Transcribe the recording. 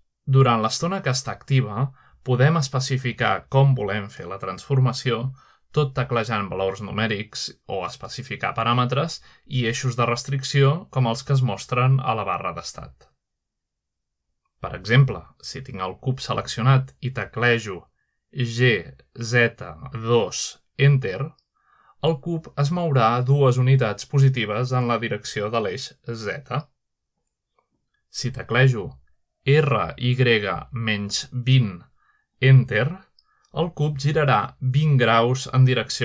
Durant l'estona que està activa, podem especificar com volem fer la transformació, tot teclejant valors numèrics o especificar paràmetres i eixos de restricció com els que es mostren a la barra d'estat. Per exemple, si tinc el cub seleccionat i teclejo G, Z, 2, Enter, el cub es mourà 2 unitats positives en la direcció de l'eix Z. Si teclejo RY-20, Enter, el cub girarà 20 graus en direcció